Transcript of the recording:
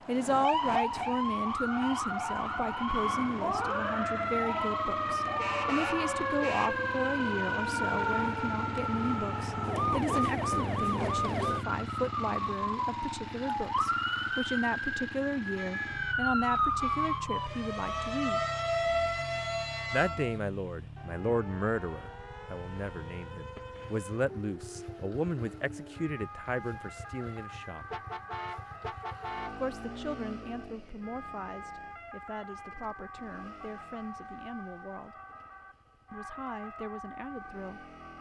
It is all right for a man to amuse himself by composing a list of 100 very good books, and if he is to go off for a year or so where he cannot get many books, it is an excellent thing to choose a 5-foot library of particular books, which in that particular year and on that particular trip he would like to read. That day my Lord Murderer, I will never name him, was let loose. A woman was executed at Tyburn for stealing in a shop. Of course, the children anthropomorphized, if that is the proper term, their friends of the animal world. It was high, there was an added thrill.